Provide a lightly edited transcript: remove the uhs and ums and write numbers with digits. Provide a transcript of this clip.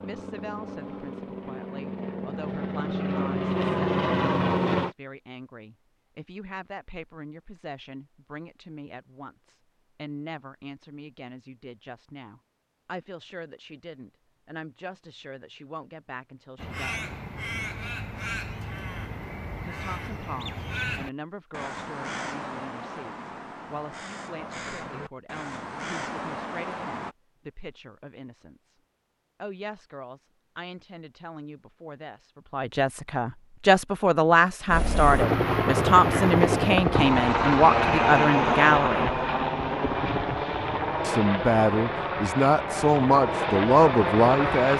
"Miss Savell," said the principal quietly, although her flashing eyes was very angry, "if you have that paper in your possession, bring it to me at once, and never answer me again as you did just now." "I feel sure that she didn't, and I'm just as sure that she won't get back until she does." Miss Thompson paused, and a number of girls stirred uneasily in their seats, while a few glanced quickly toward Elmer, who was looking straight ahead, the picture of innocence. "Oh, yes, girls, I intended telling you before this," replied Jessica. Just before the last half started, Miss Thompson and Miss Kane came in and walked to the other end of the gallery. "Some battle is not so much the love of life as